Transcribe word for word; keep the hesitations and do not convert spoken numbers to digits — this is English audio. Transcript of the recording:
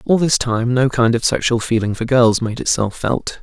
All this time, no kind of sexual feeling for girls made itself felt.